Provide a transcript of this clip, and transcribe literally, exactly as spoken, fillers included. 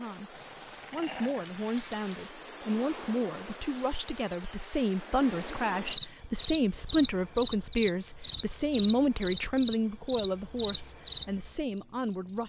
on. Once more the horn sounded, and once more the two rushed together with the same thunderous crash, the same splinter of broken spears, the same momentary trembling recoil of the horse, and the same onward rush